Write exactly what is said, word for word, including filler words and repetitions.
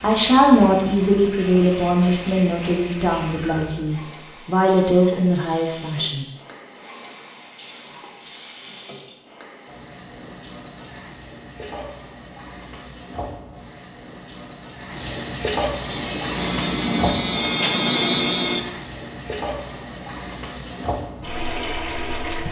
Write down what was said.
I shall not easily prevail upon Miss Milner to leave town, replied he, while it is in the highest passion.